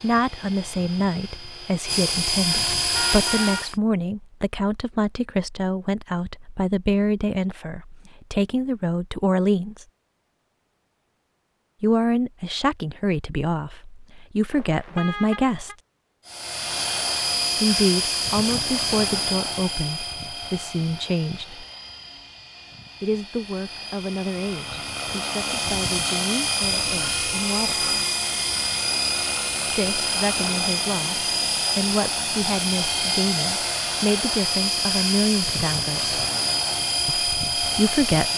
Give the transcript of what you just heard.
not on the same night as he had intended, but the next morning the Count of Monte Cristo went out by the Barrière d'Enfer, taking the road to Orleans. "You are in a shocking hurry to be off. You forget one of my guests." Indeed, almost before the door opened, the scene changed. It is the work of another age, constructed by Virginie and earth and water. This, reckoning his loss, and what he had missed gaining, made the difference of 1,000,000 to Danglars. "You forget